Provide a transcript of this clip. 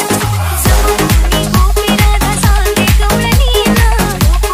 (no speech)